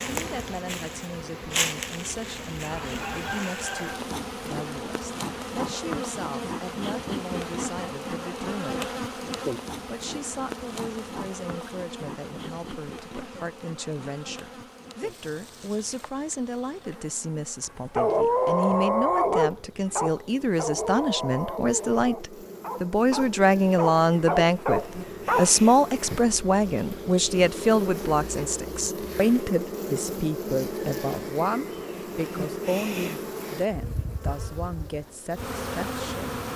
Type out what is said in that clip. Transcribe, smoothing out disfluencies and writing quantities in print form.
Hindi at Melan had Sunil's opinion in such a matter would be next to valueless, that she herself had not alone decided but determined. But she sought for words of praise and encouragement that would help her to put heart into a venture. Victor was surprised and delighted to see Mrs. Pontellier, and he made no attempt to conceal either his astonishment or his delight. The boys were dragging along the banquet a small express wagon, which they had filled with blocks and sticks. Painted his people about one, because only then does one get satisfaction.